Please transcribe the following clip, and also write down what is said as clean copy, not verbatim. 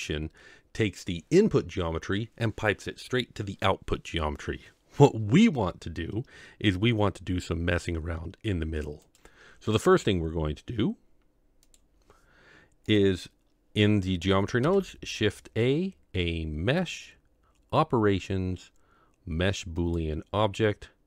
takes the input geometry and pipes it straight to the output geometry. What we want to do is we want to do some messing around in the middle. So the first thing we're going to do is in the geometry nodes, Shift A mesh, operations, mesh Boolean object,